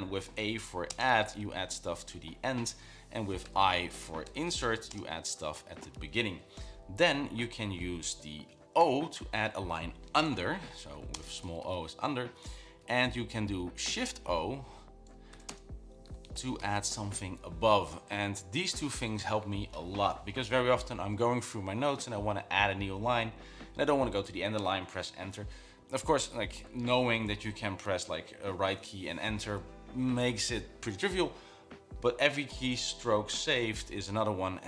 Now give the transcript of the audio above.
with A for add, you add stuff to the end. And with I for insert, you add stuff at the beginning. Then you can use the O to add a line under. So with small o is under. And you can do Shift O to add something above. And these two things help me a lot, because very often I'm going through my notes and I want to add a new line and I don't want to go to the end of the line, press enter. Of course, like knowing that you can press like a right key and enter makes it pretty trivial, but every keystroke saved is another one